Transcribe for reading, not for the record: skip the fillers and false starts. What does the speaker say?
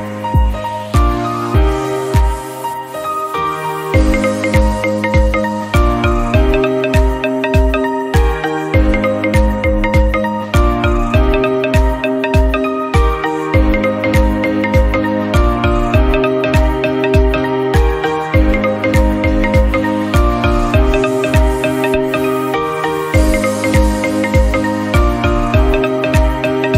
(no speech)